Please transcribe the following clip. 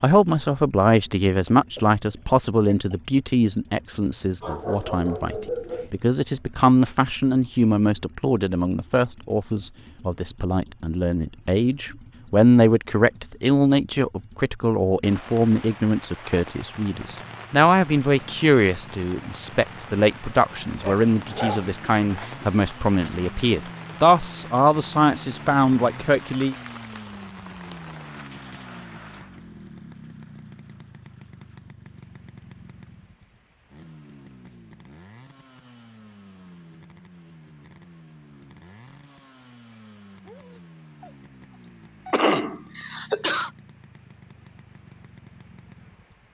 I hold myself obliged to give as much light as possible into the beauties and excellences of what I am writing, because it has become the fashion and humour most applauded among the first authors of this polite and learned age, when they would correct the ill nature of critical or inform the ignorance of courteous readers. Now I have been very curious to inspect the late productions wherein the beauties of this kind have most prominently appeared. Thus are the sciences found like Hercules,